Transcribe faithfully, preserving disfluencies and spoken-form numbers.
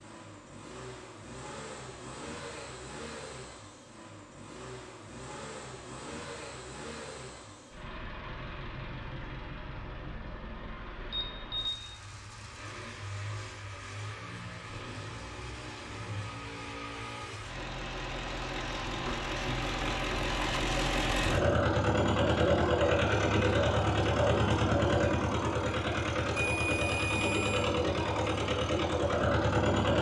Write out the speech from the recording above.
(no speech)